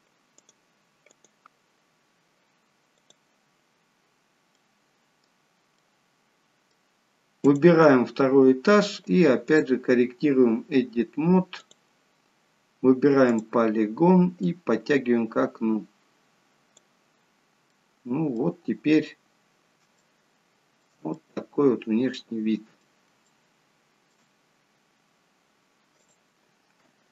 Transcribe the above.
Выбираем второй этаж и опять же корректируем Edit Mode. Выбираем полигон и подтягиваем к окну. Ну вот теперь вот такой вот внешний вид.